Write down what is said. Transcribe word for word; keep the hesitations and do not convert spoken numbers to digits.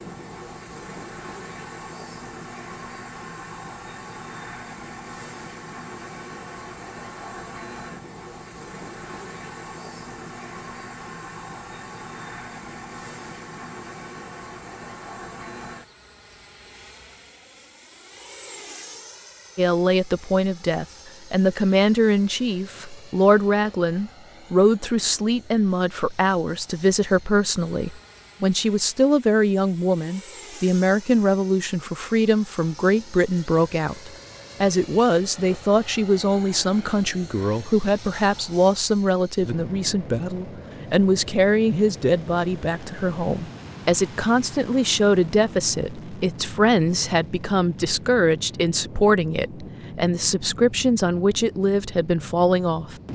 Gale lay at the point of death, and the commander-in-chief, Lord Raglan, rode through sleet and mud for hours to visit her personally. When she was still a very young woman, the American Revolution for Freedom from Great Britain broke out. As it was, they thought she was only some country girl who had perhaps lost some relative in the recent battle and was carrying his dead body back to her home. As it constantly showed a deficit, its friends had become discouraged in supporting it, and the subscriptions on which it lived had been falling off.